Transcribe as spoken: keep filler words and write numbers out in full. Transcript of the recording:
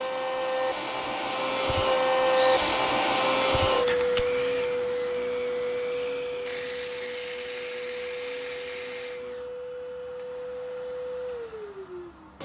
(no speech)